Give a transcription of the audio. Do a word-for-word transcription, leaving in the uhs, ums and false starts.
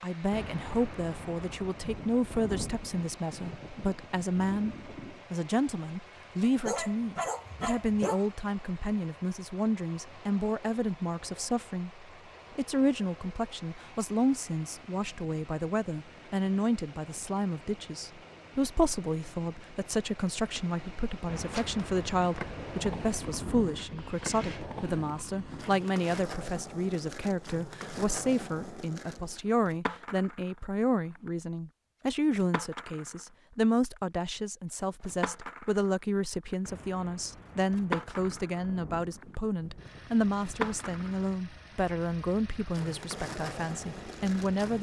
I beg and hope, therefore, that you will take no further steps in this matter, but as a man, as a gentleman, leave her to me. It had been the old-time companion of Missus Wanderings and bore evident marks of suffering. Its original complexion was long since washed away by the weather and anointed by the slime of ditches. It was possible, he thought, that such a construction might be put upon his affection for the child, which at best was foolish and quixotic, but the master, like many other professed readers of character, was safer in a posteriori than a priori reasoning. As usual in such cases, the most audacious and self-possessed were the lucky recipients of the honours. Then they closed again about his opponent, and the master was standing alone. Better than grown people in this respect, I fancy, and whenever